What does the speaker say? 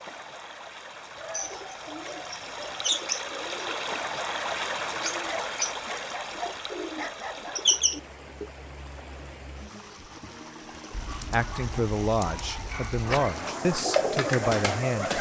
acting for the lodge, had been large. This took her by the hand